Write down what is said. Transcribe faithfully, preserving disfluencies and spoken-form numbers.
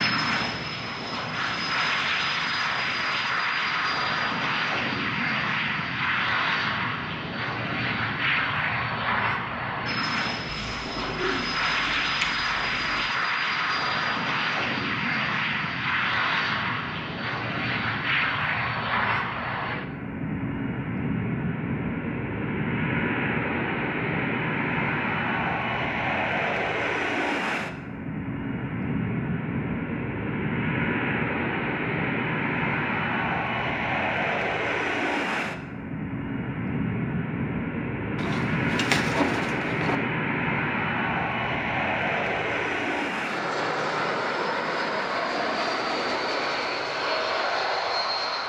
(no speech)